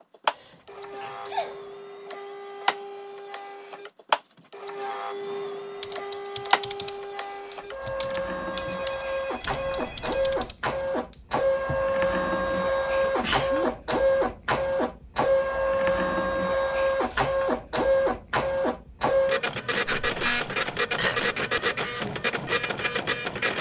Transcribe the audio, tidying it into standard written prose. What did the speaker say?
(no speech)